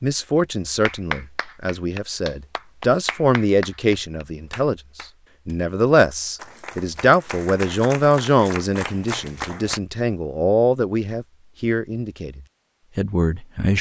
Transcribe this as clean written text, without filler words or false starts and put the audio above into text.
Misfortune certainly, as we have said, does form the education of the intelligence. Nevertheless, it is doubtful whether Jean Valjean was in a condition to disentangle all that we have here indicated. Edward, I